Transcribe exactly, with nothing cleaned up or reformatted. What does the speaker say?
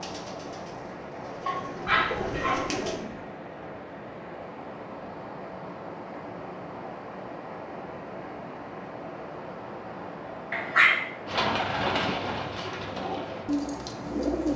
(no speech)